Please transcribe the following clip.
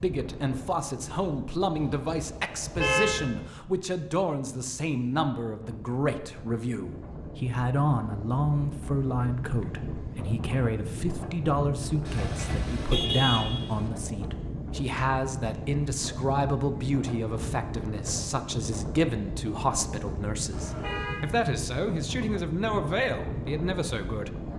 Bigot and Fawcett's home plumbing device exposition, which adorns the same number of the Great Review. He had on a long fur-lined coat, and he carried a $50 suitcase that he put down on the seat. She has that indescribable beauty of effectiveness such as is given to hospital nurses. If that is so, his shooting is of no avail, be it never so good.